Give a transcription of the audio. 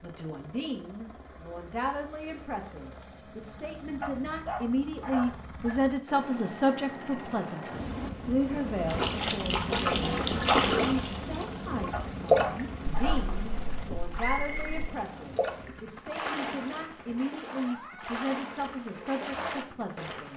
But to Undine, though undoubtedly impressive, the statement did not immediately present itself as a subject for pleasantry. Through her veil she told Fidelia something. "You said I'd come." Undine, though undoubtedly impressive, the statement did not immediately present itself as a subject for pleasantry.